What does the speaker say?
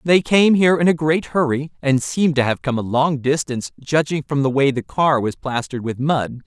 They came here in a great hurry and seemed to have come a long distance, judging from the way the car was plastered with mud.